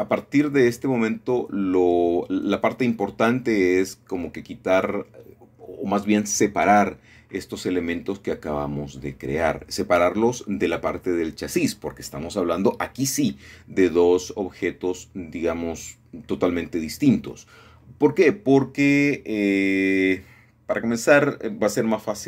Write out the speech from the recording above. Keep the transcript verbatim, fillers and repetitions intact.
a partir de este momento, lo, la parte importante es como que quitar, o más bien separar estos elementos que acabamos de crear, separarlos de la parte del chasis, porque estamos hablando aquí sí de dos objetos, digamos, totalmente distintos. ¿Por qué? Porque, eh, para comenzar, va a ser más fácil